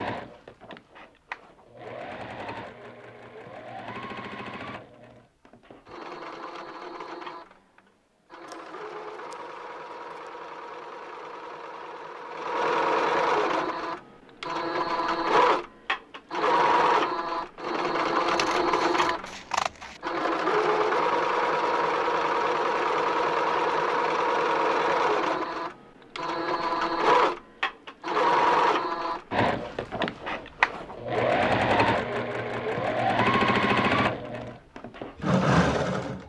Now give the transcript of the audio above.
(no speech)